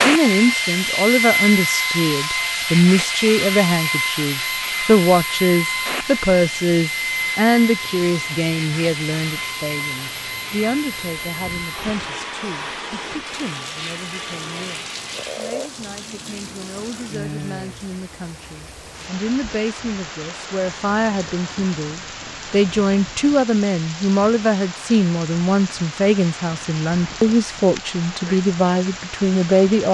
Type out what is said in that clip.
In an instant, Oliver understood the mystery of the handkerchiefs, the watches, the purses, and the curious game he had learned at Fagin. The undertaker had an apprentice too, who kicked him whenever he came near. Late at night they came to an old deserted mansion in the country, and in the basement of this, where a fire had been kindled, they joined 2 other men whom Oliver had seen more than once in Fagin's house in London. All his fortune to be divided between the baby